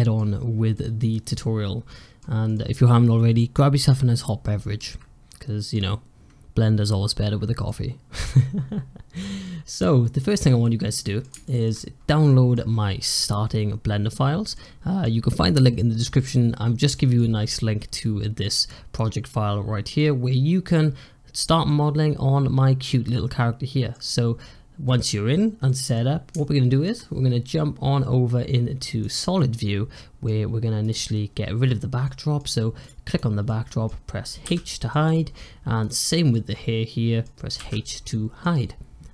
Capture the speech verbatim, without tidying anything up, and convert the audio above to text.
head on with the tutorial. And if you haven't already, grab yourself a nice hot beverage, because, you know, Blender's always better with a coffee. So the first thing I want you guys to do is download my starting Blender files. Uh, you can find the link in the description. I'll just give you a nice link to this project file right here, where you can start modeling on my cute little character here. So once you're in and set up, what we're going to do is we're going to jump on over into solid view, where we're going to initially get rid of the backdrop. So click on the backdrop, press H to hide, and same with the hair here, press H to hide.